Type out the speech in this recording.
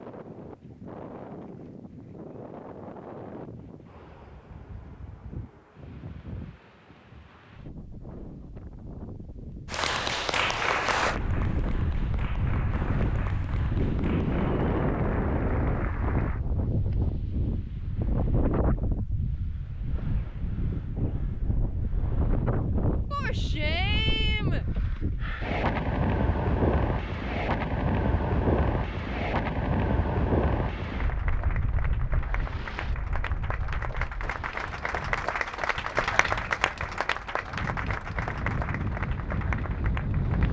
For shame!